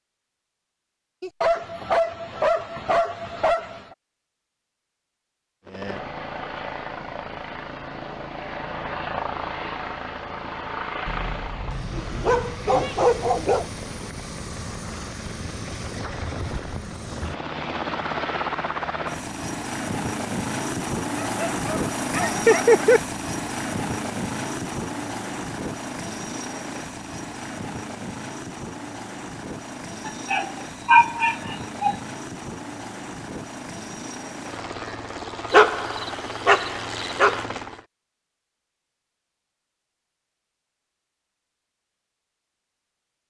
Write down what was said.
(no speech)